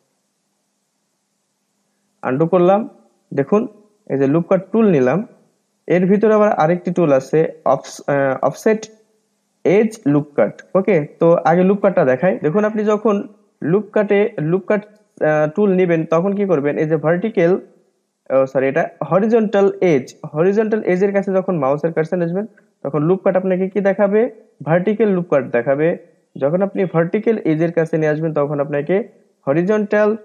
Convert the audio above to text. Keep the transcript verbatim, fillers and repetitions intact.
Undo করলাম, দেখুন এই যে লুপ কাট টুল নিলাম, এর ভিতরে আবার আরেকটি টুল আছে অফসেট এজ লুপ কাট। ওকে, তো আগে লুপ কাটটা দেখাই। দেখুন আপনি যখন লুপ কাটে লুপ কাট টুল নেবেন তখন কি করবেন, এই যে ভার্টিক্যাল সরি এটা হরিজন্টাল এজ হরিজন্টাল এজের কাছে যখন মাউসের কার্সর আসবেন তখন লুপ কাট আপনাকে কি দেখাবে, ভার্টিক্যাল লুপ কাট দেখাবে। যখন আপনি ভার্টিক্যাল এজের কাছে নিয়ে আসবেন তখন আপনাকে হরিজন্টাল